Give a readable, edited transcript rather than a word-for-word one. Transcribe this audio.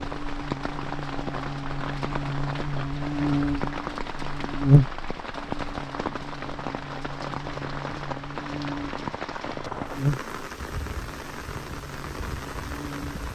(no speech)